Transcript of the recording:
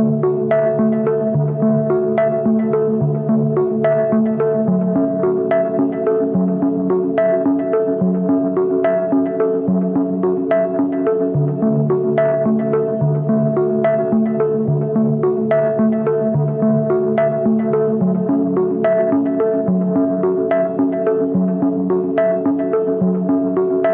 (no speech)